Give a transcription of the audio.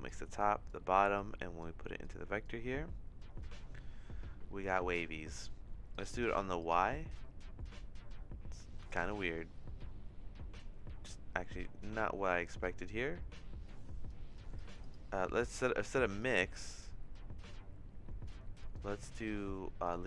Mix the top, the bottom, and when we put it into the vector here, we got wavies. Let's do it on the Y. It's kind of weird. Just actually not what I expected here. Let's set a mix. Let's do